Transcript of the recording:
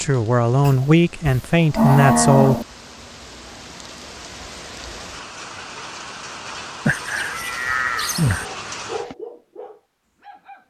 True, we're alone, weak and faint in that soul.